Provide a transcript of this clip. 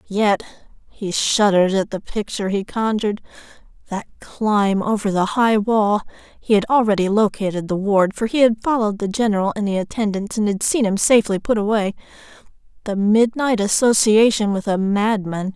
Yet he shuddered at the picture he conjured. That climb over the high wall. He had already located the ward, for he had followed the general and the attendants and had seen him safely put away. The midnight association with a madman.